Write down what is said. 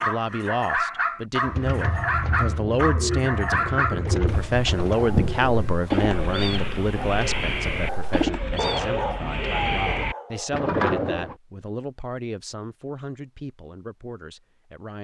The lobby lost, but didn't know it, because the lowered standards of competence in the profession lowered the caliber of men running the political aspects of that profession as exemplified by the lobby. They celebrated that with a little party of some 400 people and reporters at Ryan